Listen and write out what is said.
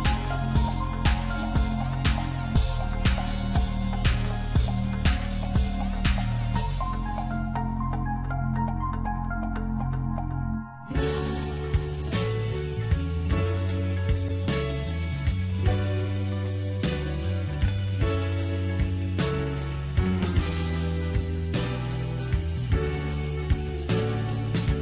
(no speech)